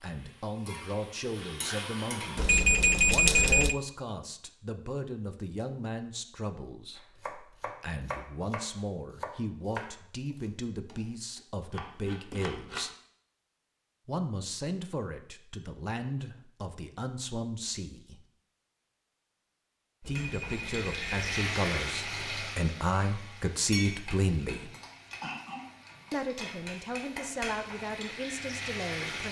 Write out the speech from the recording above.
and on the broad shoulders of the mountains once more was cast the burden of the young man's troubles, and once more he walked deep into the peace of the big hills. One must send for it to the land of the unswum sea. Seemed a picture of astral colors, and I could see it plainly. Letter to him and tell him to sell out without an instant's delay,